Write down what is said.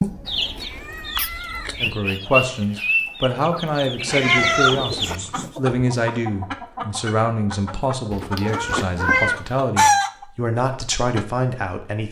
Great questions, but how can I have excited your curiosity? Living as I do, in surroundings impossible for the exercise of hospitality. You are not to try to find out anything